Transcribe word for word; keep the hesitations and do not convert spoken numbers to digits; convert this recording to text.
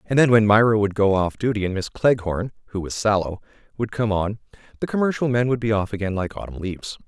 And then when Myra would go off duty and Miss Cleghorn, who was sallow, would come on, the commercial men would be off again like autumn leaves.